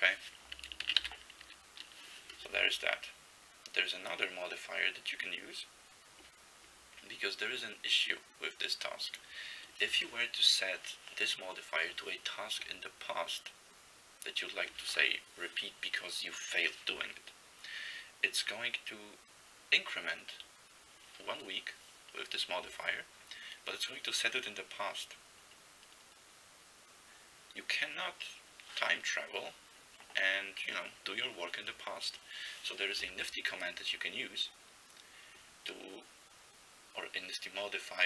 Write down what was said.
Okay, so there is that. There's another modifier that you can use, because there is an issue with this task. If you were to set this modifier to a task in the past that you'd like to say repeat because you failed doing it, it's going to increment 1 week with this modifier, but it's going to set it in the past. You cannot time travel and, you know, do your work in the past. So there is a nifty command that you can use to, or a nifty modifier